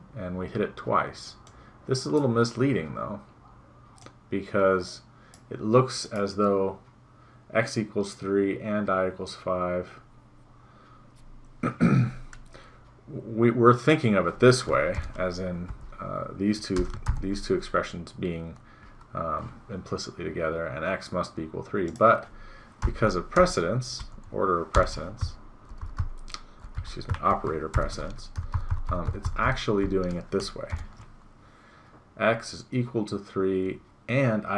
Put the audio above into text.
and we hit it twice. This is a little misleading though, because it looks as though x equals 3 and I equals 5. We're thinking of it this way, as in these two expressions being implicitly together, and x must be equal 3. But because of precedence, order of precedence, excuse me, operator precedence, it's actually doing it this way. X is equal to 3 and I